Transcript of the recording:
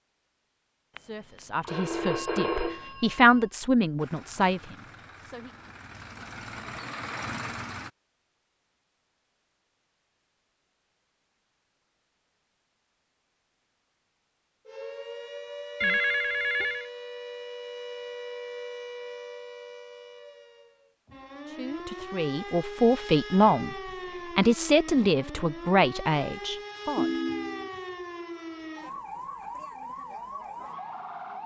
Surface after his first dip, he found that swimming would not save him, so he... ...2 to 3 or 4 feet long, and is said to live to a great age. Odd.